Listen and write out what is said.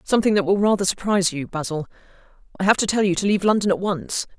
Something that will rather surprise you, Basil. I have to tell you to leave London at once.